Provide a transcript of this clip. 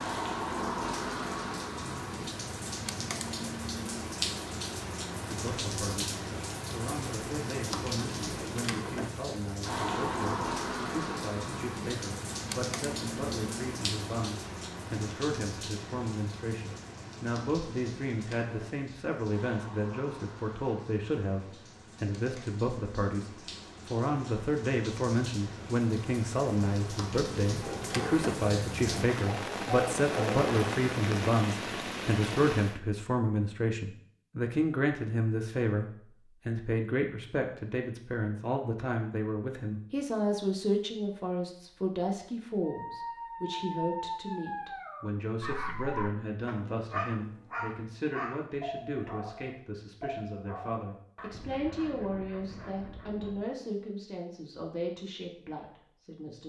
But accepted suddenly free from his bonds and restored him to his former ministration. Now both of these dreams had the same several events that Joseph foretold they should have, and this to both the parties. For on the third day before mentioned, when the king solemnized his birthday, he crucified the chief baker, but set the butler free from his bonds, and restored him to his former ministration. The king granted him this favor, and paid great respect to David's parents all the time they were with him. His eyes were searching the forests for dusky forms, which he hoped to meet. When Joseph's brethren had done thus to him, they considered what they should do to escape the suspicions of their father. Explain to your warriors that under no circumstances are they to shed blood, said Mr.